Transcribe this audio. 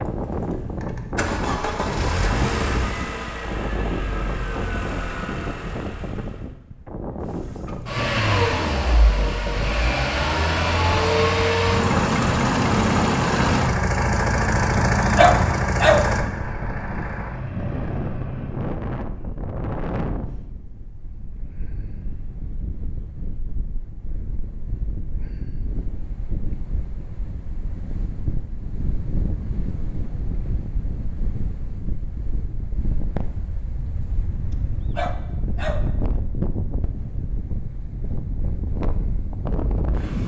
(no speech)